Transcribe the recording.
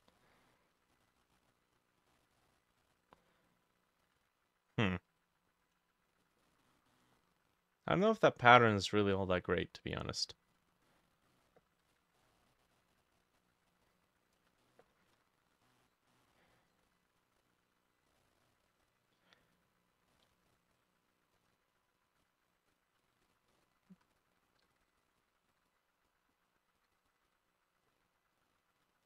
I don't know if that pattern is really all that great, to be honest.